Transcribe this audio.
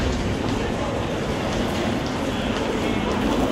(no speech)